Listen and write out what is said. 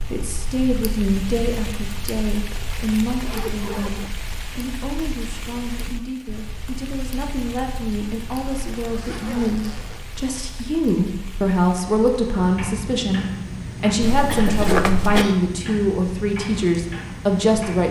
It stayed with me day after day, and month after month, and it only grew stronger and deeper until there was nothing left for me in all this world but you. Just you. Her house were looked upon with suspicion, and she had some trouble in finding the 2 or 3 teachers of just the right